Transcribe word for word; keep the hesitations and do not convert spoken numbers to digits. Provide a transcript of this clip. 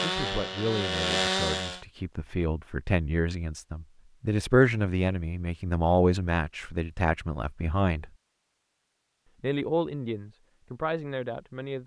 This is what really enabled the Trojans to keep the field for ten years against them, the dispersion of the enemy making them always a match for the detachment left behind. Nearly all Indians, comprising no doubt many of